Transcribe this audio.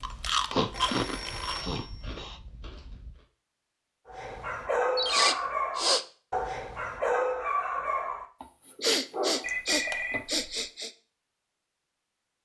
(no speech)